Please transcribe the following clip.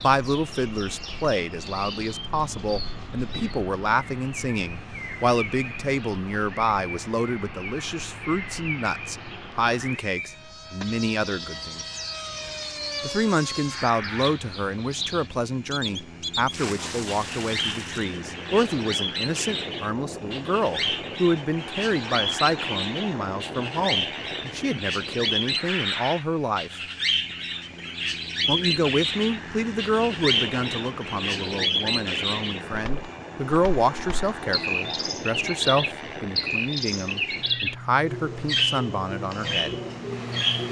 5 little fiddlers played as loudly as possible, and the people were laughing and singing, while a big table nearby was loaded with delicious fruits and nuts, pies and cakes, and many other good things. The 3 munchkins bowed low to her and wished her a pleasant journey, after which they walked away through the trees. Dorothy was an innocent, harmless little girl who had been carried by a cyclone many miles from home, and she had never killed anything in all her life. "Won't you go with me?" pleaded the girl, who had begun to look upon the little old woman as her only friend. The girl washed herself carefully, dressed herself in a clean gingham, and tied her pink sunbonnet on her head.